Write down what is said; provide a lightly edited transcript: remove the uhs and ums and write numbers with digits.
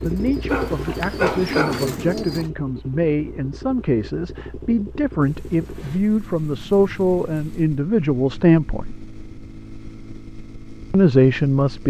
The nature of the acquisition of objective incomes may, in some cases, be different if viewed from the social and individual standpoint. Organization must be